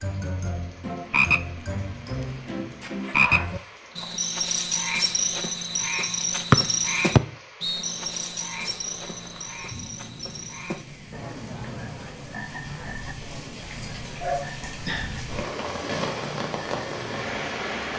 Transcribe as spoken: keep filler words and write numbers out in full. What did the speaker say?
(no speech)